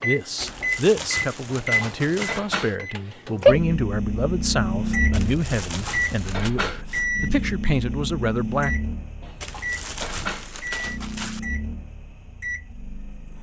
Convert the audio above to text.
This, coupled with our material prosperity, will bring into our beloved South a new heaven and a new earth. The picture painted was a rather black one.